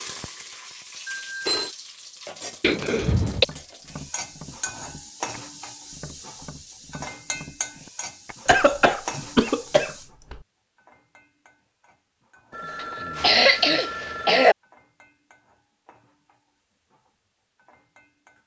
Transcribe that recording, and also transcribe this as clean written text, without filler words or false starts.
(no speech)